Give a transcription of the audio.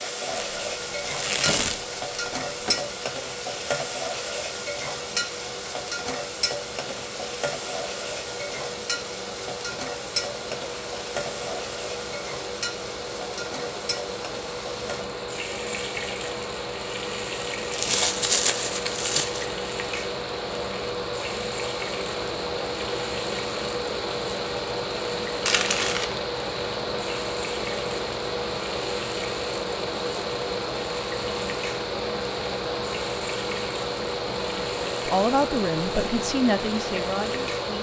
All about the room, but could see nothing save Roger's